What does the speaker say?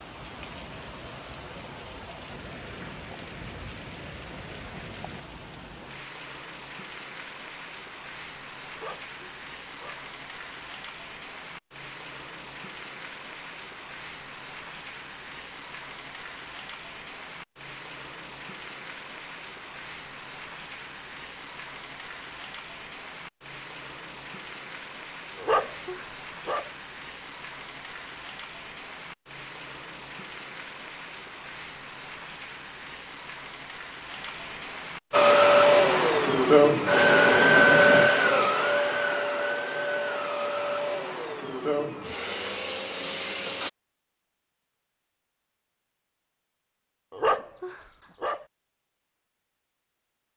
(no speech)